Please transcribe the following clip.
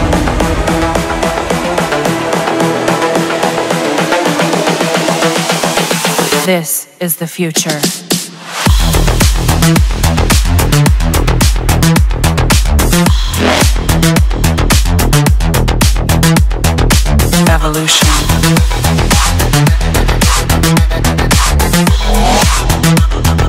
This is the future. Evolution.